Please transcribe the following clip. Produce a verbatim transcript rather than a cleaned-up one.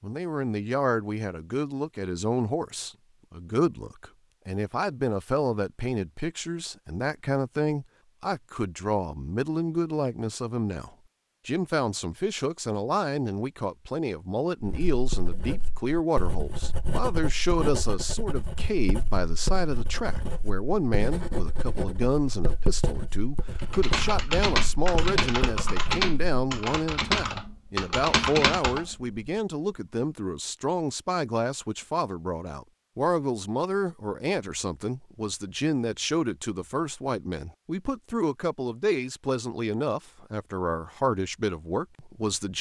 When they were in the yard, we had a good look at his own horse. A good look. And if I'd been a fellow that painted pictures and that kind of thing, I could draw a middling good likeness of him now. Jim found some fish hooks and a line, and we caught plenty of mullet and eels in the deep, clear water holes. Father showed us a sort of cave by the side of the track, where one man, with a couple of guns and a pistol or two, could have shot down a small regiment as they came down one at a time. In about four hours, we began to look at them through a strong spyglass which Father brought out. Warrigal's mother, or aunt or something, was the gin that showed it to the first white men. We put through a couple of days pleasantly enough, after our hardish bit of work, was the